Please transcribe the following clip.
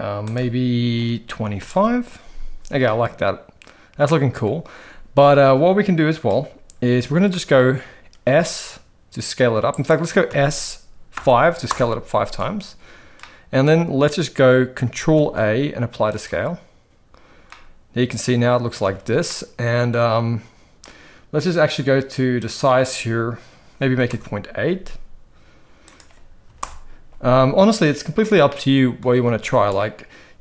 maybe 25. Okay, I like that. That's looking cool. But what we can do as well is we're going to just go S to scale it up. In fact, let's go S5 to scale it up 5 times. And then let's just go Control A and apply to scale. There you can see now it looks like this. And let's just actually go to the size here, maybe make it 0.8. Honestly, it's completely up to you what you want to try. Like,